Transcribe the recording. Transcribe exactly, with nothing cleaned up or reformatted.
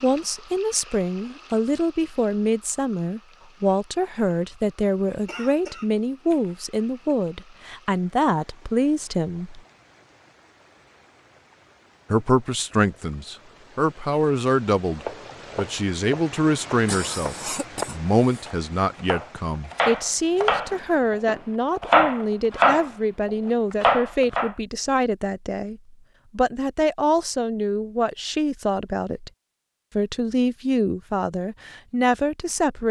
Once in the spring, a little before midsummer, Walter heard that there were a great many wolves in the wood, and that pleased him. Her purpose strengthens. Her powers are doubled, but she is able to restrain herself. The moment has not yet come. It seemed to her that not only did everybody know that her fate would be decided that day, but that they also knew what she thought about it. For to leave you, Father, never to separate